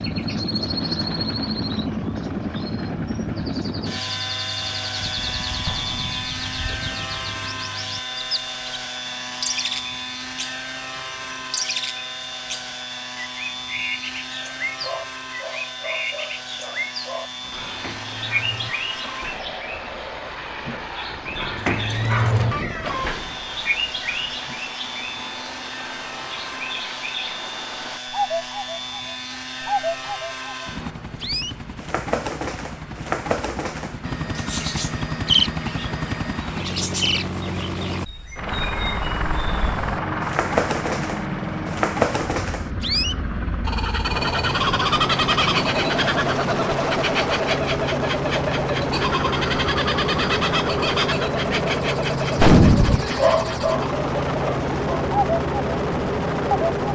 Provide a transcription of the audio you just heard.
(no speech)